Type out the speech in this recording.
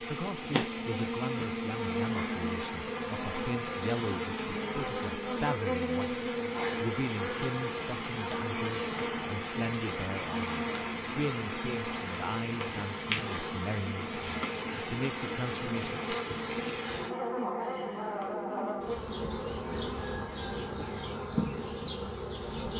The costume was a glamorous Yama creation of a faint yellow which was coated with dazzling white, revealing trim stockined ankles and slender bare arms, veiling face and eyes dancing with merriment as to make the transformation.